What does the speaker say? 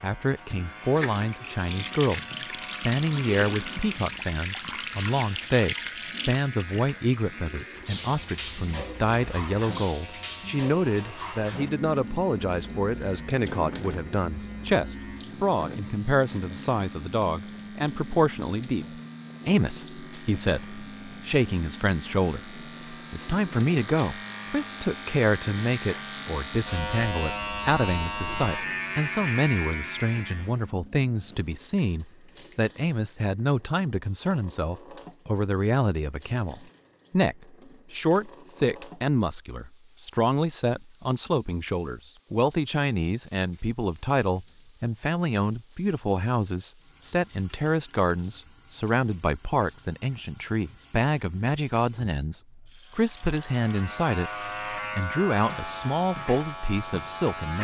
After it came 4 lines of Chinese girls, fanning the air with peacock fans on long stays, fans of white egret feathers and ostrich plumes dyed a yellow gold. She noted that he did not apologize for it as Kennicott would have done. Chest broad in comparison to the size of the dog, and proportionally deep. "Amos," he said, shaking his friend's shoulder, "it's time for me to go." Chris took care to make it, or disentangle it, out of Amos's sight, and so many were the strange and wonderful things to be seen that Amos had no time to concern himself over the reality of a camel. Neck short, thick, and muscular, strongly set on sloping shoulders. Wealthy Chinese and people of title and family-owned beautiful houses set in terraced gardens surrounded by parks and ancient trees. Bag of magic odds and ends. Chris put his hand inside it and drew out a small folded piece of silk and